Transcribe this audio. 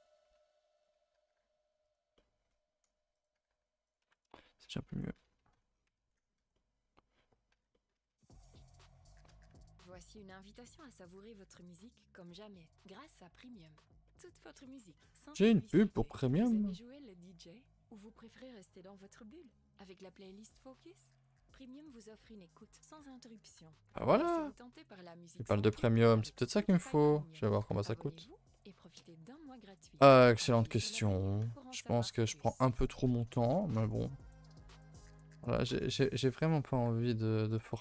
C'est déjà plus mieux. Voici une invitation à savourer votre musique comme jamais, grâce à Premium. Toute votre musique. J'ai une pub pour Premium. Vous aimez jouer le DJ ou vous préférez rester dans votre bulle avec la playlist Focus? Premium vous offre une écoute sans interruption. Ah voilà. Il parle de Premium, c'est peut-être ça qu'il me faut. Je vais voir comment ça coûte. Excellente question. Je pense que je prends un peu trop mon temps, mais bon. Voilà, j'ai vraiment pas envie de forcer.